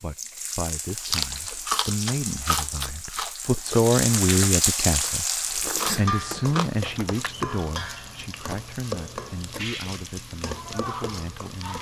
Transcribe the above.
But by this time the maiden had arrived, footsore and weary at the castle, and as soon as she reached the door, she cracked her nut and drew out of it the most beautiful mantle in the world.